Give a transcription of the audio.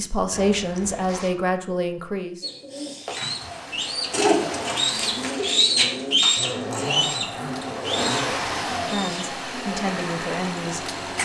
pulsations as they gradually increase. And contending with their enemies.